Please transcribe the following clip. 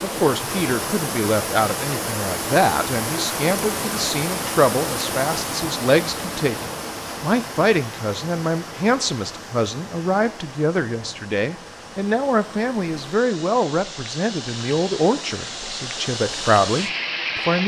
Of course, Peter couldn't be left out of anything like that, and he scampered for the scene of trouble as fast as his legs could take him. My fighting cousin and my handsomest cousin arrived together yesterday, and now our family is very well represented in the old orchard, said Chebec proudly. For